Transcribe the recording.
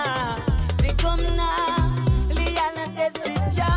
(no speech)